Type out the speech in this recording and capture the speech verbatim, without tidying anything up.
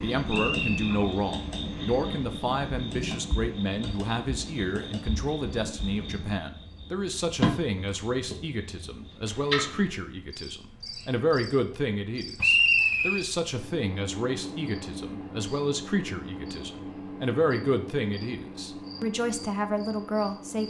The Emperor can do no wrong, nor can the five ambitious great men who have his ear and control the destiny of Japan. There is such a thing as race egotism, as well as creature egotism, and a very good thing it is. There is such a thing as race egotism, as well as creature egotism, and a very good thing it is. Rejoiced to have our little girl safe